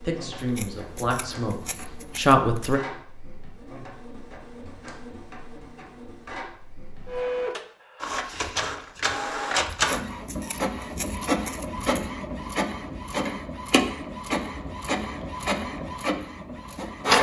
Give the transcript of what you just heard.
Thick streams of black smoke, shot with